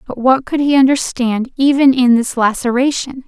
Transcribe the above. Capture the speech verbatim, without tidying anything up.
But what could he understand even in this laceration?